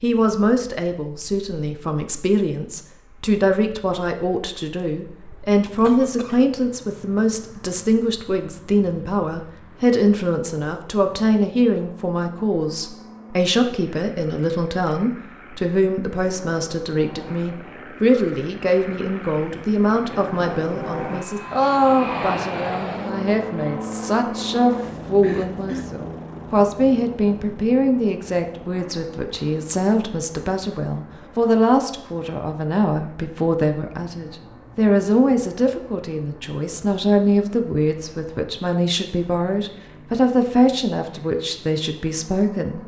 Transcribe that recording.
He was most able, certainly from experience, to direct what I ought to do, and from his acquaintance with the most distinguished Whigs then in power, had influence enough to obtain a hearing for my cause. A shopkeeper in a little town, to whom the postmaster directed me, readily gave me in gold the amount of my bill on Messrs. Oh, Butterwell, I have made such a fool of myself. Crosbie had been preparing the exact words with which he assailed Mr. Butterwell for the last quarter of an hour before they were uttered. There is always a difficulty in the choice not only of the words with which money should be borrowed, but of the fashion after which they should be spoken.